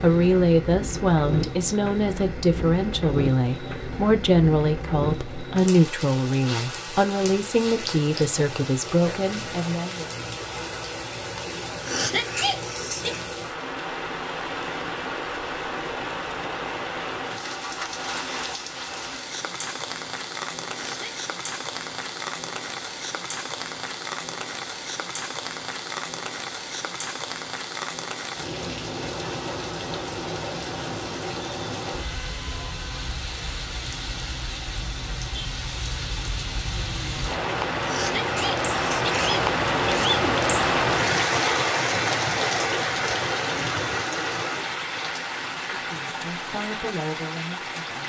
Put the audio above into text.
A relay thus wound is known as a differential relay, more generally called a neutral relay. On releasing the key, the circuit is broken and then far below the limit of